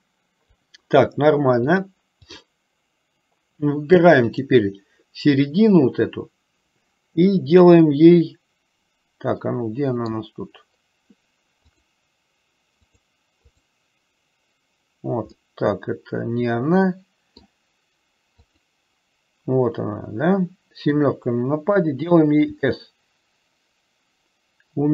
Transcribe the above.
Так, нормально. Выбираем теперь середину вот эту. И делаем ей... Так, а ну где она у нас тут? Вот так, это не она. Вот она, да? Семерка на нападе. Делаем ей S.